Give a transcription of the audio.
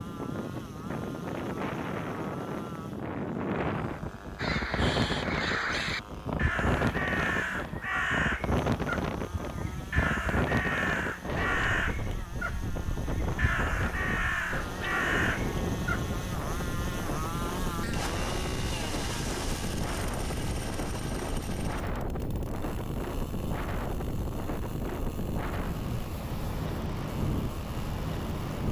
(no speech)